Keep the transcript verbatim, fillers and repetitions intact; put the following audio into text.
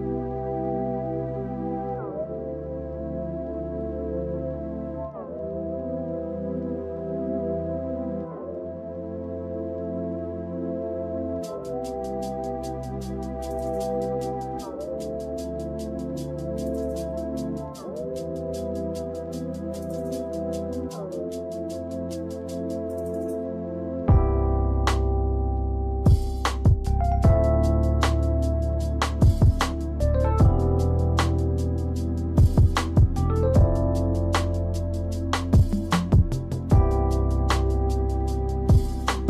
(no speech)